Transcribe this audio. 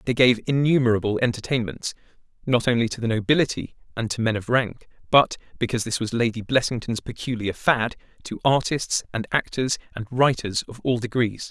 They gave innumerable entertainments, not only to the nobility and to men of rank, but, because this was Lady Blessington's peculiar fad, to artists and actors and writers of all degrees.